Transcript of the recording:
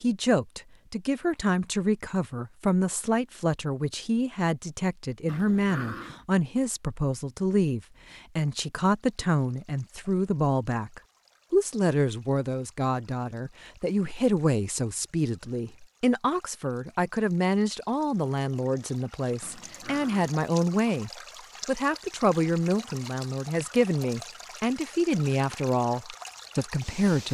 He joked to give her time to recover from the slight flutter which he had detected in her manner on his proposal to leave, and she caught the tone and threw the ball back. "Whose letters were those, goddaughter, that you hid away so speedily? In Oxford I could have managed all the landlords in the place, and had my own way, with half the trouble your Milton landlord has given me, and defeated me after all. Of comparative